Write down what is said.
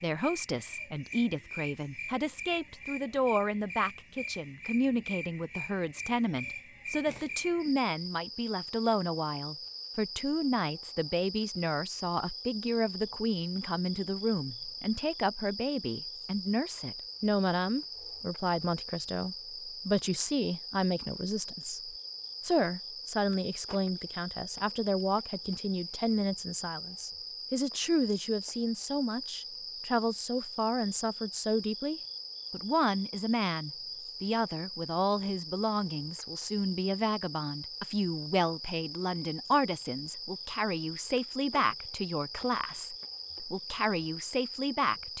Their hostess and Edith Craven had escaped through the door in the back kitchen, communicating with the Hurds' tenement, so that the two men might be left alone a while. For 2 nights the baby's nurse saw a figure of the Queen come into the room and take up her baby and nurse it. "No, madame," replied Monte Cristo, "but you see I make no resistance." "Sir," suddenly exclaimed the Countess, after their walk had continued 10 minutes in silence, "is it true that you have seen so much, traveled so far, and suffered so deeply?" "But one is a man. The other, with all his belongings, will soon be a vagabond. A few well-paid London artisans will carry you safely back to your class."